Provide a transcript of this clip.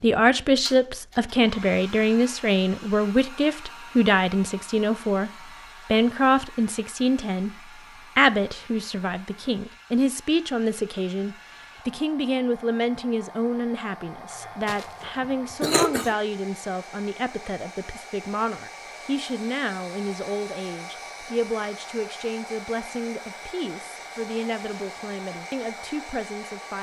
The Archbishops of Canterbury during this reign were Whitgift, who died in 1604, Bancroft in 1610, Abbott, who survived the king. In his speech on this occasion, the king began with lamenting his own unhappiness, that, having so long valued himself on the epithet of the Pacific monarch, he should now, in his old age, be obliged to exchange the blessing of peace for the inevitable calamity of 2 presents of